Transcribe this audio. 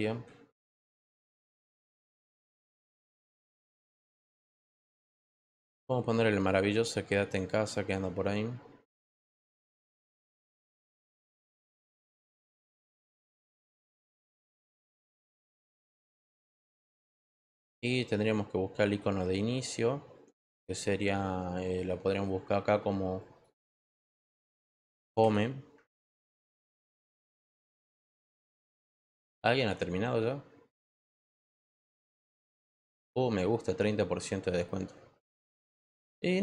Diam. Vamos a ponerle el maravilloso, quédate en casa, que anda por ahí. Y tendríamos que buscar el icono de inicio, que sería, lo podríamos buscar acá como home. ¿Alguien ha terminado ya? Me gusta, 30% de descuento.